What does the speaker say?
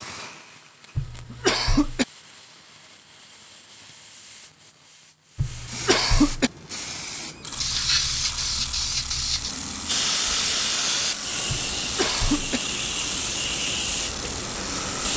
(no speech)